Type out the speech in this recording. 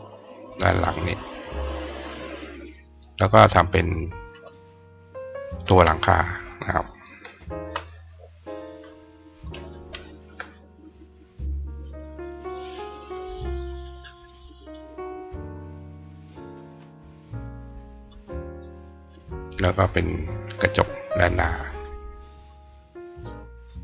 ด้านหลังนี้แล้วก็ทำเป็นตัวหลังคานะครับแล้วก็เป็นกระจกด้านหน้า